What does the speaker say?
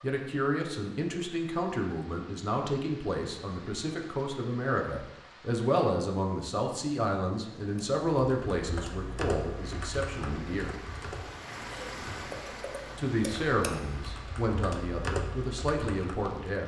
Yet a curious and interesting counter-movement is now taking place on the Pacific coast of America, as well as among the South Sea Islands and in several other places where coal is exceptionally dear. To these ceremonies, went on the other with a slightly important air.